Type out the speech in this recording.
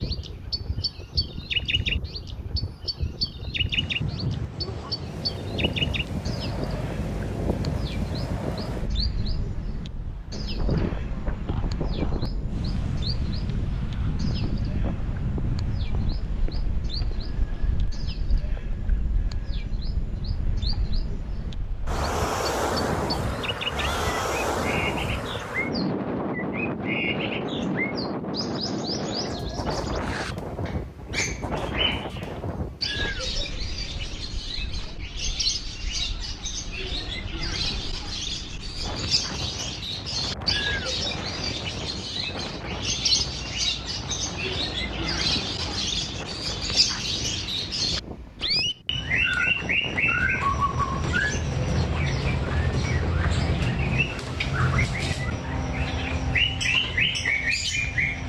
(no speech)